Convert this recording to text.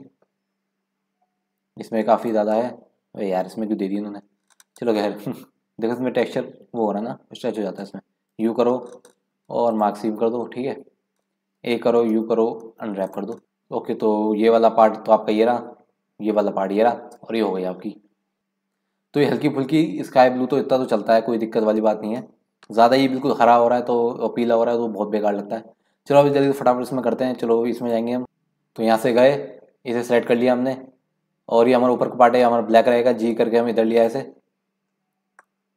इसमें काफ़ी ज़्यादा है। अरे यार इसमें क्यों दे दी उन्होंने, चलो खैर देखो इसमें टेक्सचर वो हो रहा है ना, स्ट्रेच हो जाता है इसमें। यू करो और मार्क सीम कर दो, ठीक है, ए करो, यू करो, अनरैप कर दो। ओके, तो ये वाला पार्ट तो आपका ये रहा, ये वाला पार्ट ये रहा, और ये हो गई आपकी। तो ये हल्की फुल्की स्काई ब्लू तो इतना तो चलता है, कोई दिक्कत वाली बात नहीं है। ज़्यादा ये बिल्कुल हरा हो रहा है तो पीला हो रहा है तो बहुत बेकार लगता है। चलो अभी जल्दी फटाफट इसमें करते हैं। चलो इसमें जाएंगे हम, तो यहाँ से गए, इसे सेलेक्ट कर लिया हमने, और ये हमारा ऊपर का पार्ट है, हमारा ब्लैक रहेगा, जी करके हम इधर लिया ऐसे,